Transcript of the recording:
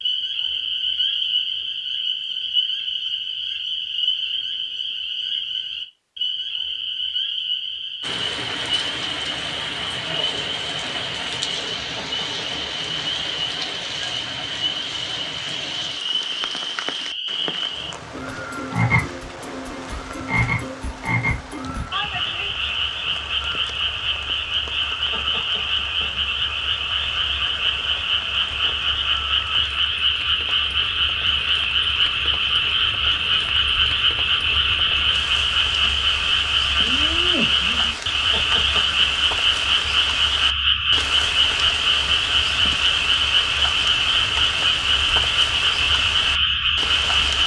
(no speech)